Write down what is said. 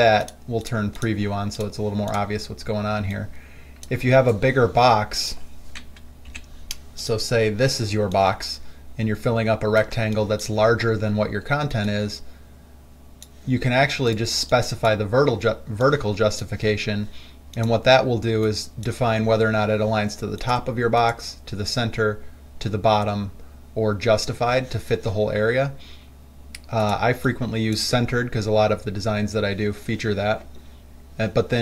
that, we'll turn preview on so it's a little more obvious what's going on here. If you have a bigger box, so say this is your box and you're filling up a rectangle that's larger than what your content is, you can actually just specify the vertical justification, and what that will do is define whether or not it aligns to the top of your box, to the center, to the bottom, or justified to fit the whole area. I frequently use centered because a lot of the designs that I do feature that. But then